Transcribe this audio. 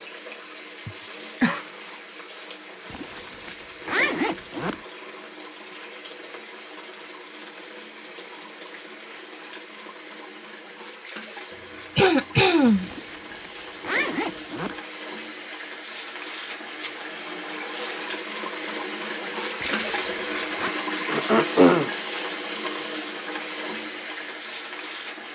(no speech)